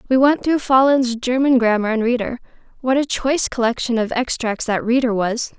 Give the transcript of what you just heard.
We went through Follen's German grammar and Reader. What a choice collection of extracts that Reader was.